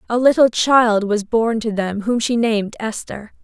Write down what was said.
A little child was born to them whom she named Esther.